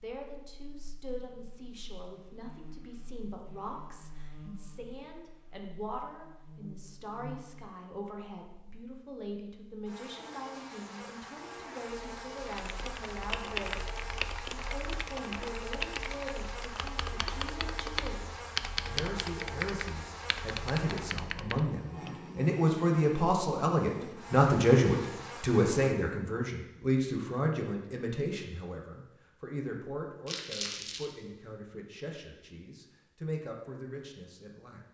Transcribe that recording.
There the two stood on the seashore with nothing to be seen but rocks and sand and water and the starry sky overhead. The beautiful lady took the magician by the hands, and turning to those who stood around, said in a loud voice, "Behold him who alone is worthy to possess the Jewel of Jewels." The Pharisees had planted itself among them, and it was for the Apostle Elegant, not the Jesuit, to essay their conversion. Leads to fraudulent imitation, however, for either port or keg is put into counterfeit Cheshire cheese to make up for the richness it lacked.